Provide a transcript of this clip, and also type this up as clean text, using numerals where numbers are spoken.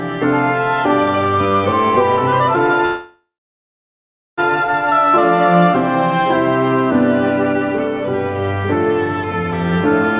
(no speech)